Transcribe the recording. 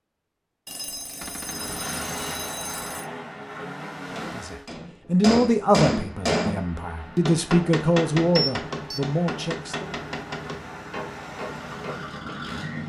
And in all the other papers of the Empire, did the Speaker call to order the more checks